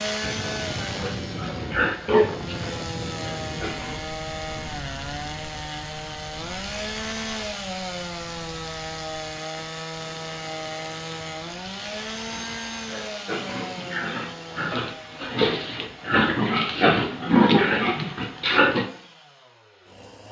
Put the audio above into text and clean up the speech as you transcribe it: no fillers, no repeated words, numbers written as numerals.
(no speech)